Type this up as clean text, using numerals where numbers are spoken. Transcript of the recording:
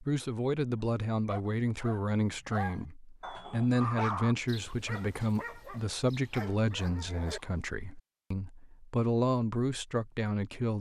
Bruce avoided the bloodhound by wading through a running stream, and then had adventures which had become the subject of legends in his country. But alone, Bruce struck down and killed